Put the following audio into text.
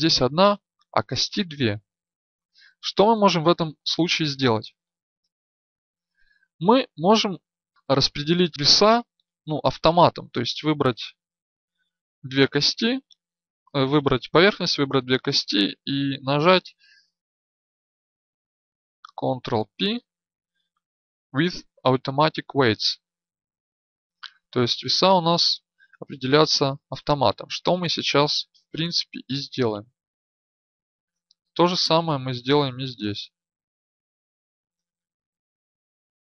здесь одна, а кости две. Что мы можем в этом случае сделать? Мы можем распределить веса автоматом, то есть выбрать две кости, выбрать поверхность, выбрать две кости и нажать Ctrl-P with Automatic Weights. То есть веса у нас определяться автоматом, что мы сейчас в принципе и сделаем. То же самое мы сделаем и здесь.